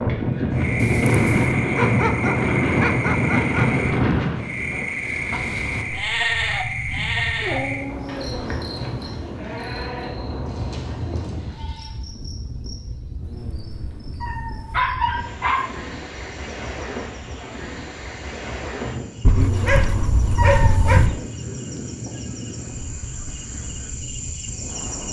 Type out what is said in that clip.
(no speech)